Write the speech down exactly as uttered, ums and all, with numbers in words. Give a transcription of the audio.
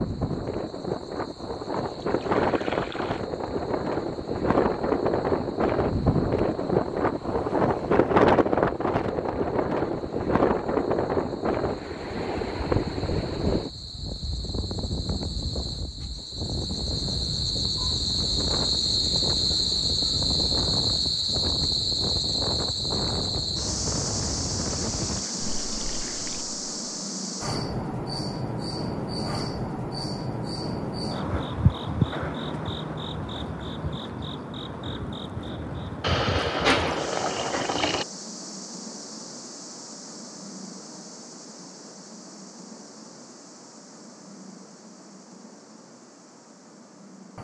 (no speech)